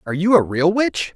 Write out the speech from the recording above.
Are you a real witch?